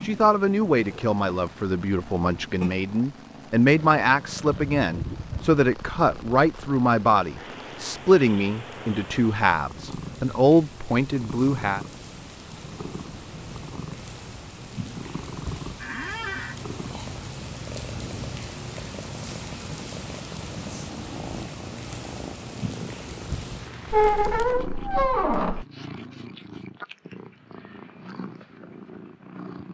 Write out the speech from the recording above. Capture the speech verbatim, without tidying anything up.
She thought of a new way to kill my love for the beautiful Munchkin maiden, and made my axe slip again, so that it cut right through my body, splitting me into two halves, an old pointed blue hat